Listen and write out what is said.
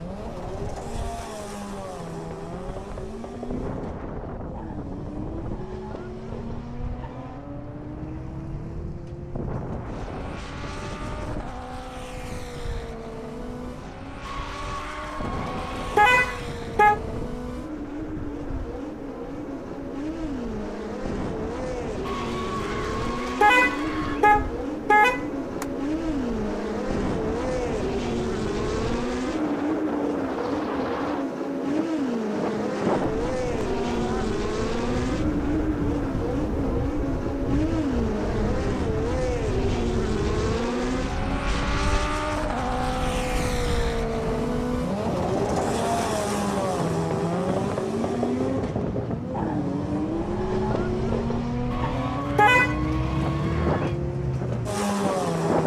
(no speech)